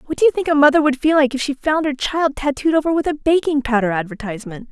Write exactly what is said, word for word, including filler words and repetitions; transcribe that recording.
What do you think a mother would feel like if she found her child tattooed over with a baking powder advertisement?